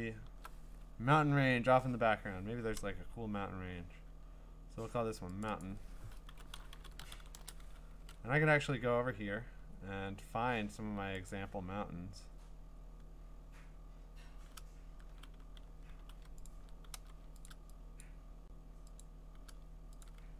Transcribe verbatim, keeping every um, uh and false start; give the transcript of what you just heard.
Mountain range off in the background. Maybe there's like a cool mountain range. So we'll call this one mountain. And I can actually go over here and find some of my example mountains.